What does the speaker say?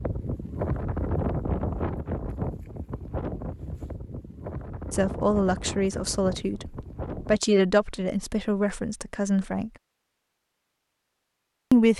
Of all the luxuries of solitude, but she had adopted it in special reference to Cousin Frank. With